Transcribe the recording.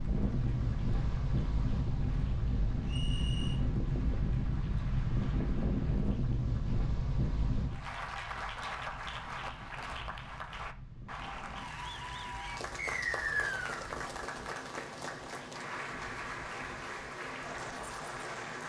(no speech)